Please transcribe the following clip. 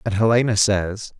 And Helena says,